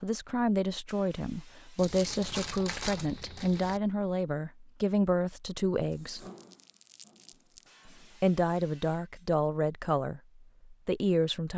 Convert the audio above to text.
For this crime they destroyed him, but their sister proved pregnant, and died in her labor, giving birth to 2 eggs, and died of a dark, dull red color, the ears from